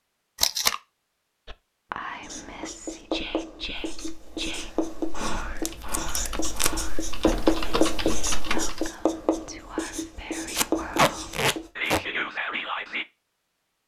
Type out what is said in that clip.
I miss CJ. Welcome to our fairy world.